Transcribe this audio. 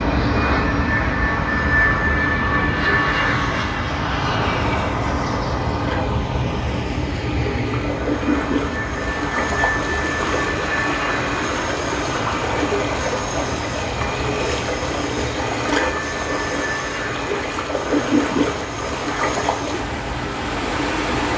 (no speech)